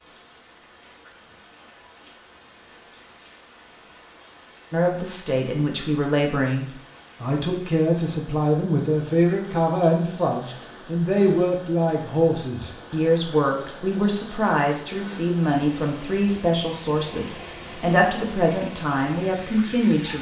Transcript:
Of the state in which we were labouring. I took care to supply them with their favourite cover and fudge, and they worked like horses. Year's work. We were surprised to receive money from 3 special sources, and up to the present time we have continued to